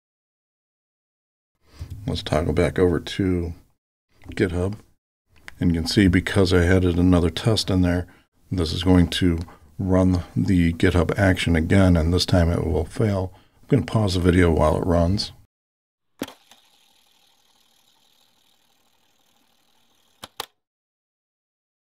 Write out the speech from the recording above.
Let's toggle back over to GitHub. And you can see because I added another test in there, this is going to run the GitHub action again, and this time it will fail. I'm going to pause the video while it runs.